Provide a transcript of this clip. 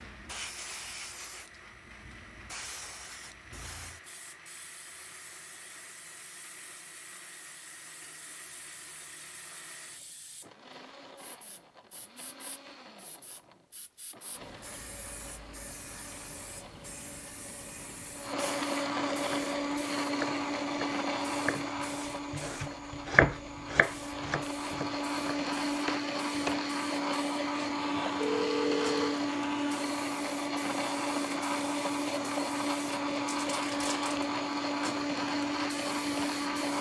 (no speech)